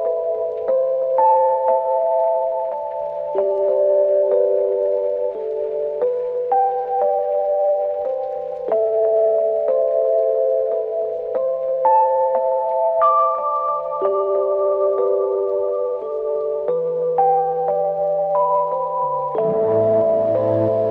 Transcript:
(no speech)